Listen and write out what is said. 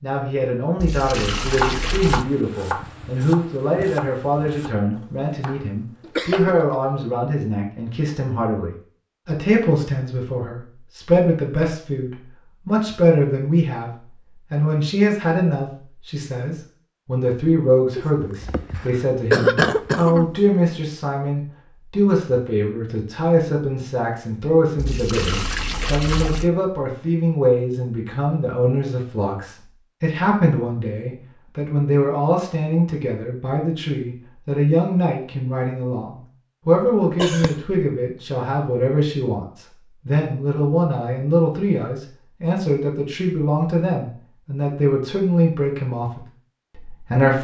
Now he had an only daughter who was extremely beautiful, and who, delighted at her father's return, ran to meet him, threw her arms round his neck, and kissed him heartily. A table stands before her, spread with the best food, much better than we have, and when she has had enough, she says." When the three rogues heard this, they said to him, "Oh, dear Mr. Simon, do us the favour to tie us up in sacks and throw us into the river, that we may give up our thieving ways and become the owners of flocks." It happened one day that when they were all standing together by the tree, that a young knight came riding along. "Whoever will give me a twig of it shall have whatever she wants." Then Little One Eye and Little Three Eyes answered that the tree belonged to them, and that they would certainly break him off it. And our